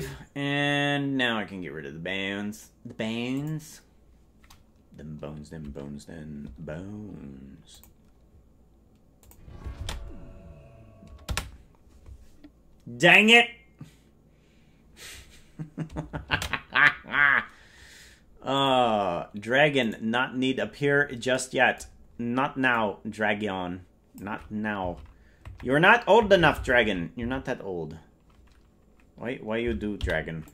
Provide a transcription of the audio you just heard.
And now I can get rid of the bones. The bones. Them bones, them bones, them bones. Dang it! Dragon not need appear just yet. Not now, Dragon. Not now. You're not old enough, Dragon. You're not that old. Why you do, Dragon?